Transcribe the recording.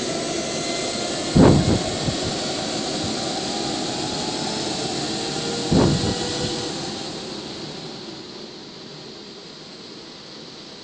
(no speech)